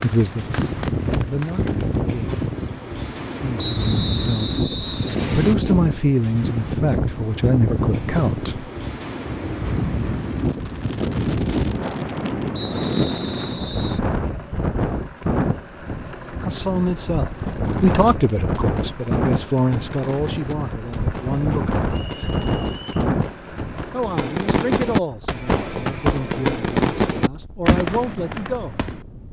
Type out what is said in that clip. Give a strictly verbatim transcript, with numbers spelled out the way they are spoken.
It was this. The night succeeds in produced in my feelings an effect for which I never could account. Song itself. We talked a bit, of course, but I guess Florence got all she wanted out of one look at us. Go on, you must drink it all, said I, giving Pierre the last glass, or I won't let you go.